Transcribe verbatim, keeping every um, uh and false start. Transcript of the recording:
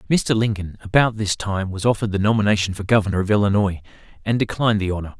Mister Lincoln, about this time, was offered the nomination for governor of Illinois and declined the honor.